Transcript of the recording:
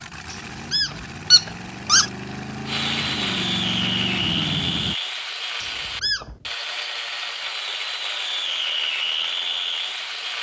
(no speech)